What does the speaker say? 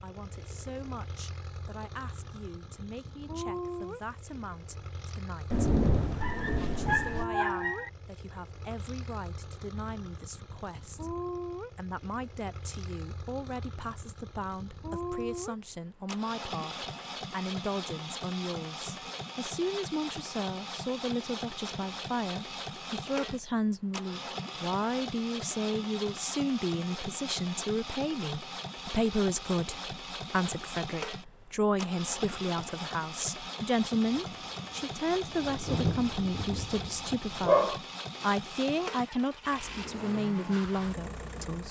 I want it so much that I ask you to make me a check for that amount tonight. Conscious though I am that you have every right to deny me this request, and that my debt to you already passes the bound of pre-assumption on my part and indulgence on yours. As soon as Montresor saw the little Duchess by the fire, he threw up his hands in relief. Why do you say you will soon be in a position to repay me? The paper is good, answered Frederick, drawing him swiftly out of the house. Gentlemen, she turned to the rest of the company who stood stupefied. I fear I cannot ask you to remain with me longer,